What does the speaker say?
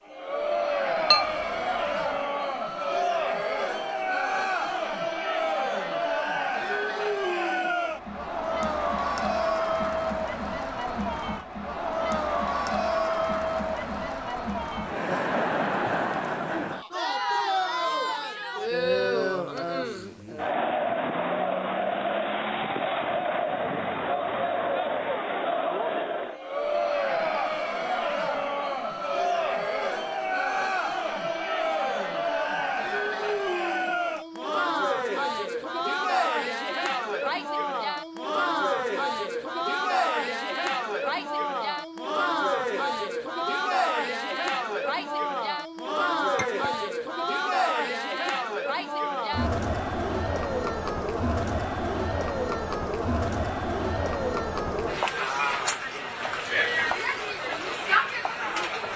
(no speech)